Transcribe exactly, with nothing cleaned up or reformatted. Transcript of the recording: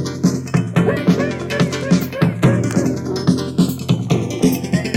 (no speech)